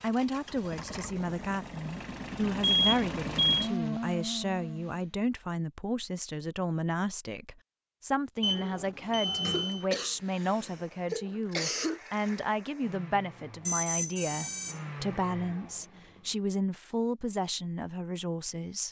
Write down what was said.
I went afterwards to see Mother Catherine, who has a very good woman too. I assure you, I don't find the poor sisters at all monastic. Something has occurred to me which may not have occurred to you, and I give you the benefit of my idea. To balance, she was in full possession of her resources.